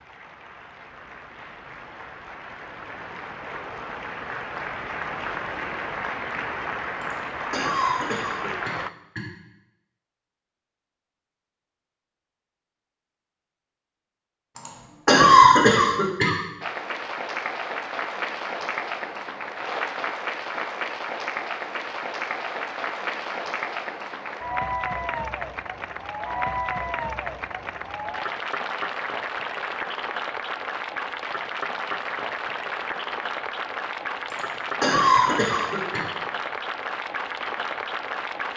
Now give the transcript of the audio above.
(no speech)